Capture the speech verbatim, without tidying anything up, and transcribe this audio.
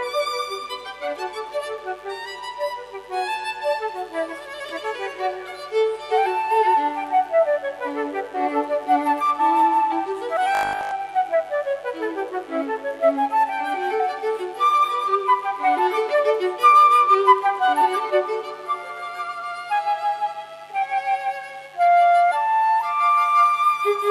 (no speech)